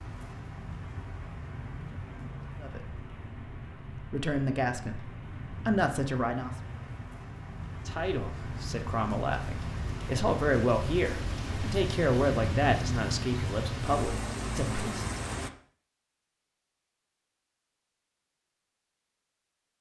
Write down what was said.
Love it. Returned the Gascon. I'm not such a rhinoceros. Title, said Cromwell, laughing. It's all very well here. You take care a word like that does not escape your lips in public. It's a beast.